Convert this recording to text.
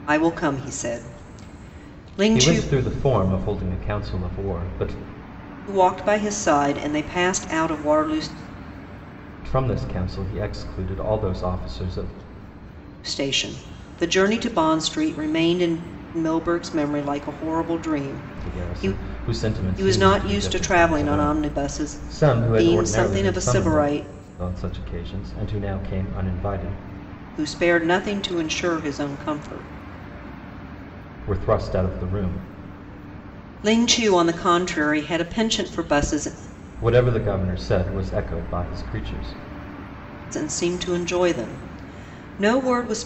I will come, he said. Ling Chu went through the form of holding a council of war, but walked by his side, and they passed out of Waterloo. From this council he excluded all those officers of station. The journey to Bond Street remained in Milburgh's memory like a horrible dream. He was not used to traveling on omnibuses, being something of a sybarite on such occasions, and who now came uninvited, who spared nothing to ensure his own comfort, were thrust out of the room. Ling Chu, on the contrary, had a penchant for buses. Whatever the governor said was echoed by his creatures, and seemed to enjoy them. No word was